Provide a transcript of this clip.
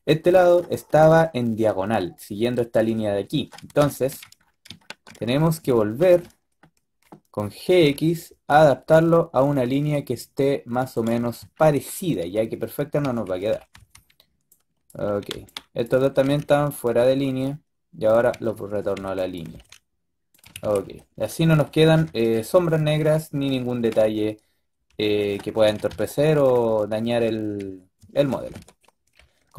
Este lado estaba en diagonal, siguiendo esta línea de aquí. Entonces, tenemos que volver con Gx a adaptarlo a una línea que esté más o menos parecida, ya que perfecta no nos va a quedar. Ok, estos dos también estaban fuera de línea y ahora los retorno a la línea. Ok, así no nos quedan sombras negras ni ningún detalle que pueda entorpecer o dañar el modelo.